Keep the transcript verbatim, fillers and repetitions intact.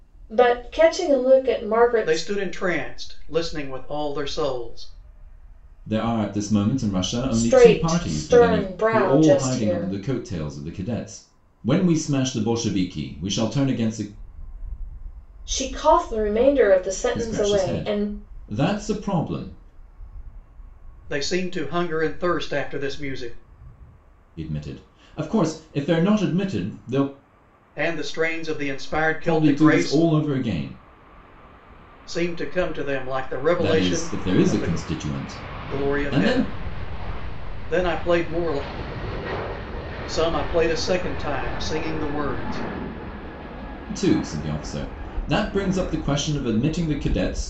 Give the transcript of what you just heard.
But catching a look at Margaret's... They stood entranced, listening with all their souls. There are at this moment in Russia only Straight, two parties stern brow who are all hiding here. under the coattails of the cadets. When we smash the Bolsheviki, we shall turn against the... She coughed the remainder of the sentence away, and... That's a problem. They seem to hunger and thirst after this music. He admitted. Of course, if they're not admitted, they'll... And the strains of the inspired Celtic do race... all over again. Seem to come to them like the revelation... That is, if there is a constituent. Glory of and heaven. Then... Then I played more... Some I played a second time, singing the words. Two, said the officer. That brings up the question of admitting the cadets...